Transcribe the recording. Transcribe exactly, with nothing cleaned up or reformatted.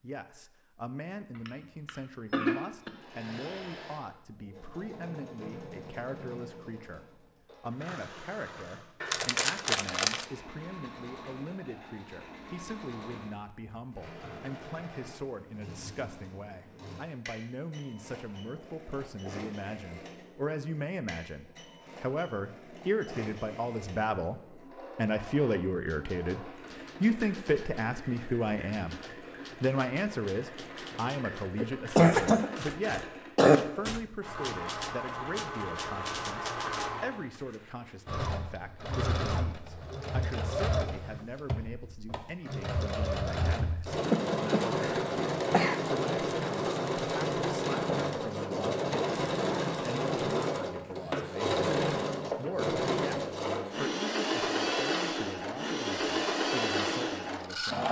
Yes, a man in the nineteenth century must and morally ought to be preeminently a characterless creature. A man of character, an active man, is preeminently a limited creature. He simply would not be humble, and clank his sword in a disgusting way. I am by no means such a mirthful person as you imagine, or as you may imagine. However, irritated by all this babble, and I feel that you are irritated, you think fit to ask me who I am. Then my answer is, I am a collegiate assistant, but yet I am firmly persuaded that a great deal of consciousness, every sort of consciousness, in fact, is a disease. I should certainly have never been able to do anything from being magnanimous. For when I said there was some practice slackening from the laws of nature, and one cannot forgive the laws of nature, nor can yet, for even if I adhere to the laws of nature, it is insulting all the same.